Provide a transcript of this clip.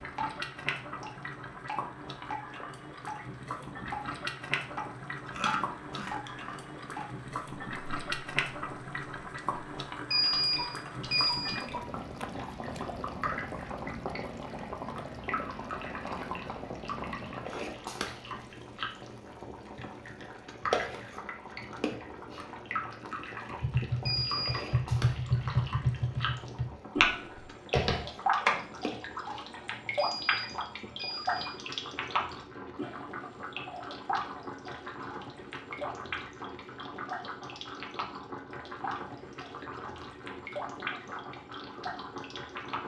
(no speech)